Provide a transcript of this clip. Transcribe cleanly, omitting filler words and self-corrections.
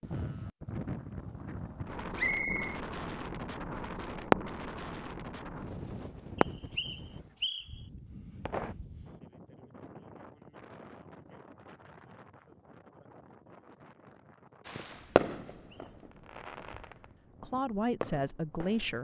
Claude White says a glacier